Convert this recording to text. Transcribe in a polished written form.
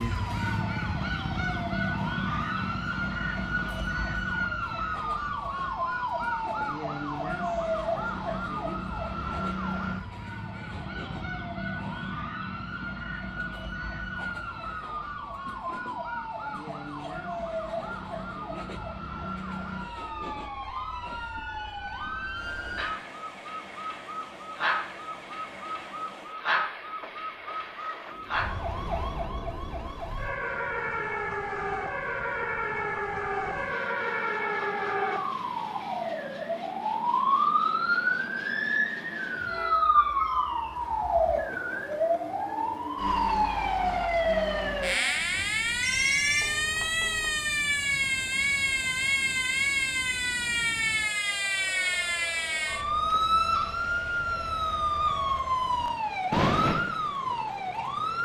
(no speech)